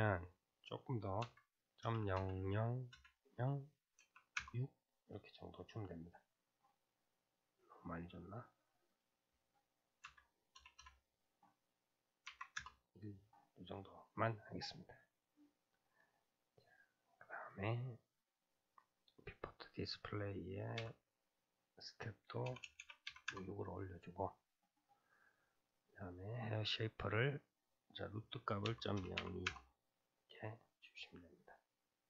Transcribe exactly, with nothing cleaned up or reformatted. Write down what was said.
조금 더 점 영영영육 이렇게 정도 주면 됩니다. 너무 많이 줬나? 이 정도만 하겠습니다. 그 다음에 피포트 디스플레이에 스텝도 육으로 올려주고, 그 다음에 헤어 쉐이퍼를 자 루트 값을 점 영이 이렇게 주시면 됩니다.